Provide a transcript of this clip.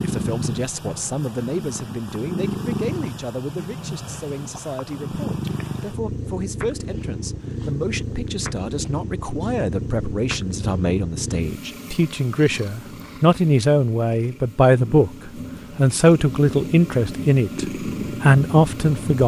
If the film suggests what some of the neighbours have been doing, they can regale each other with the richest Sewing Society report. Therefore, for his first entrance, the motion picture star does not require the preparations that are made on the stage. Teaching Grisha, not in his own way, but by the book, and so took little interest in it, and often forgot